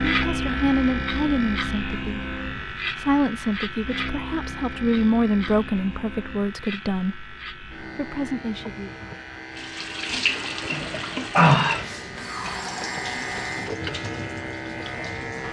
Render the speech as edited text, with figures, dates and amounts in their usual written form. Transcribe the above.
She pressed her hand in an agony of sympathy. Silent sympathy, which perhaps helped Ruby more than broken and perfect words could have done. For presently she grew.